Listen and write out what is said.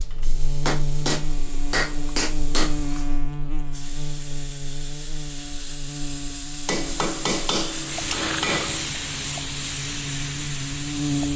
(no speech)